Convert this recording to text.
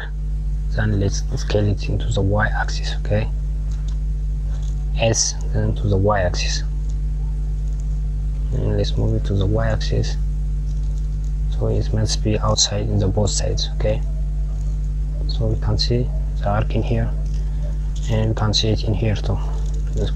then let's scale it into the y-axis. Okay, S, then to the y-axis, and let's move it to the y-axis, so it must be outside in the both sides. Okay, so we can see the arc in here, and we can see it in here too.